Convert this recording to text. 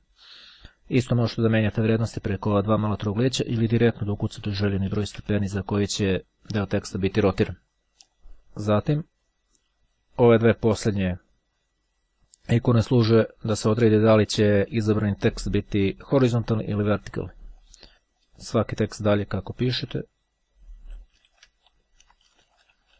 Isto možete da menjate vrednosti preko ova dva mala trouglića ili direktno da ukucate željeni broj stepeni za koji će deo teksta biti rotiran. Zatim, ove dve posljednje ikone služe da se odredi da li će izabrani tekst biti horizontalni ili vertikalni. Svaki tekst dalje kako pišete.